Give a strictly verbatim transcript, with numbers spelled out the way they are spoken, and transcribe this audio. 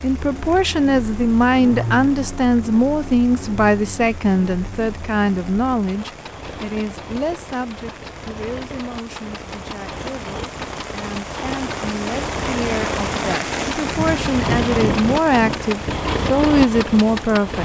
In proportion as the mind understands more things by the second and third kind of knowledge, it is less subject to those emotions which are evil, and stands in less fear of death. In proportion as it is more active, so is it more perfect.